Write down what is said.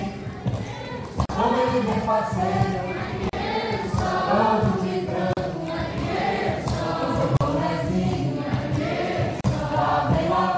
(no speech)